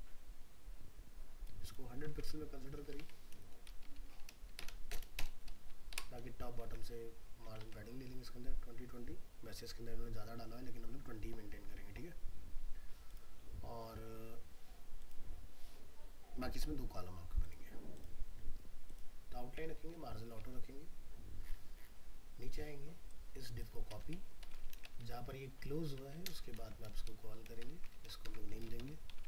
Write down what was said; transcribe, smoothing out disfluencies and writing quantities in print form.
इसको 100 पिक्सल में कंसिडर करिए ताकि टॉप बॉटम से मार्जिन पैडिंग ले लेंगे इसके अंदर 20-20। मैसेज के अंदर इन्होंने ज़्यादा डाला है लेकिन हम लोग 20 मेंटेन करेंगे, ठीक है। और बाकी इसमें 2 कॉलम आपके बनेंगे। तो आउटलाइन रखेंगे, मार्जिन ऑटो रखेंगे, नीचे आएंगे, इस डिव को कॉपी, जहाँ पर ये क्लोज हुआ है उसके बाद में आप इसको कॉल करेंगे, इसको हम लोग नेम देंगे